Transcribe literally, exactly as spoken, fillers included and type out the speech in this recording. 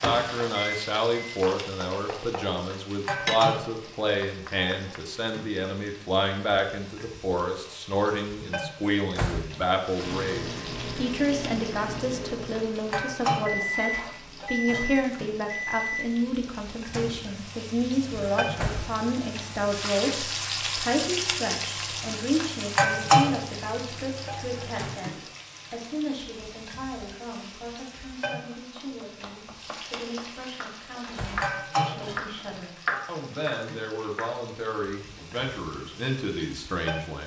Packer and I sallied forth in our pajamas with clods of clay in hand to send the enemy flying back into the forest, snorting and squealing with baffled rage. Beatrice and Augustus took little notice of what he said, being apparently wrapped up in moody contemplation. His knees were lodged upon a stout rope, tightly stretched, and reaching from the heel of the bowsprit to a cat-head. As soon as she was entirely gone, Porthos turned suddenly toward me with an expression of countenance which made me shudder. Now and then there were voluntary venturers into these strange lands.